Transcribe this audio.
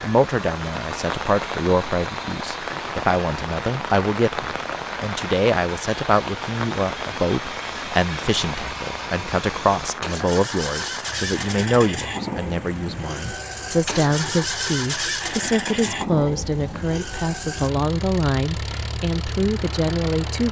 A motor down there I set apart for your private use. If I want another, I will get one. And today I will set about looking you up a boat and fishing tackle, and cut a cross on the bow of yours, so that you may know yours, and never use mine." With down his teeth, the circuit is closed and a current passes along the line and through the generally too